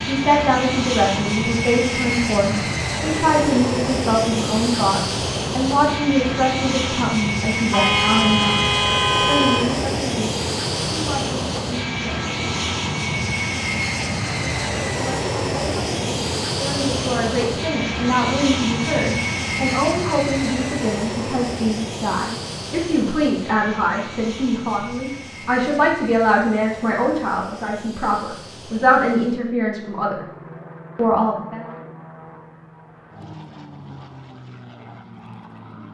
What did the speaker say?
He sat down at his lesson with his face transformed. He tried to look at himself in his own thoughts, and watching the expression of his countenance as he went on and on. For a great sinner, and not willing to be heard, and only hoping to be forgiven because Jesus died. If you please, Adeline, said he haughtily, I should like to be allowed to manage my own child as I see proper, without any interference from others, or all of them.